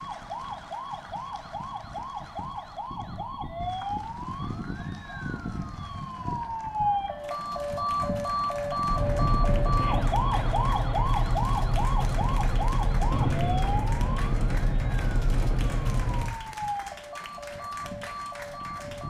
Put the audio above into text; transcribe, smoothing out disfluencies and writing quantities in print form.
(no speech)